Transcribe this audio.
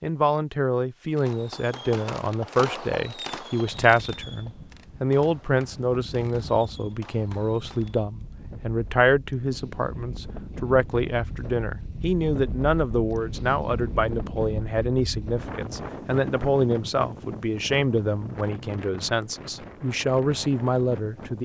Involuntarily feeling this at dinner on the first day, he was taciturn, and the old prince, noticing this also, became morosely dumb, and retired to his apartments directly after dinner. He knew that none of the words now uttered by Napoleon had any significance, and that Napoleon himself would be ashamed of them when he came to his senses. "You shall receive my letter to the